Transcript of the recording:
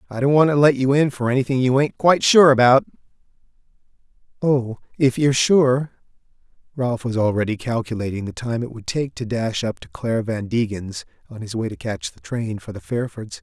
I don't want to let you in for anything you ain't quite sure about." "Oh, if you're sure." Ralph was already calculating the time it would take to dash up to Claire Van Degen's on his way to catch the train for the Fairfords.